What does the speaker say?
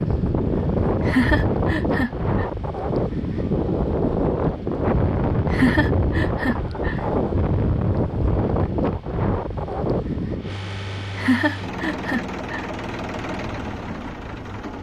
(no speech)